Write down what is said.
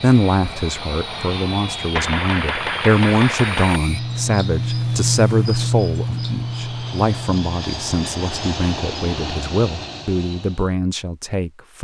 then laughed his heart, for the monster was minded, ere morn should dawn, savage, to sever the soul of each life from body, since lusty banquet waited his will. Duty the brand shall take.